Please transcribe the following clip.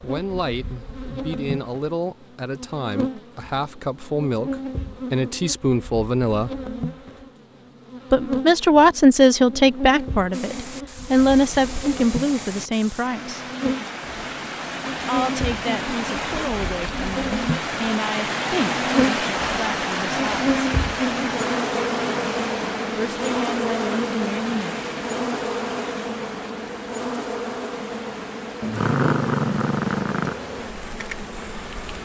When light, beat in a little at a time a half cupful milk and a teaspoonful vanilla. But Mr. Watson says he'll take back part of it and let us have pink and blue for the same price. I'll take that piece of pearl away from him, and I think we should start with the sides. First we hand that in to Mary May.